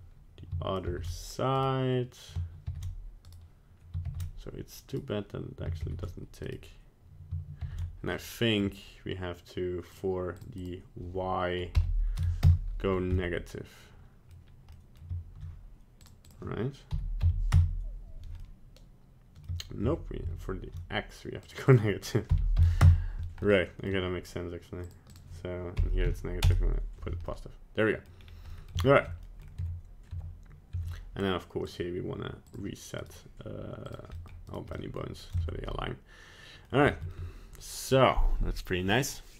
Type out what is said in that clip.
the other side. So it's too bad that it actually doesn't take. And I think we have to, for the y, go negative, right? Nope, for the x we have to go negative. Right, okay, that makes sense actually. So here it's negative, I'm gonna put it positive. There we go. All right. And then of course here we wanna reset our Benny bones so they align. All right. So that's pretty nice.